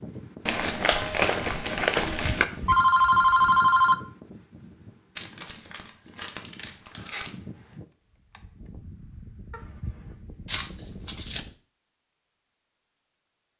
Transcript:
(no speech)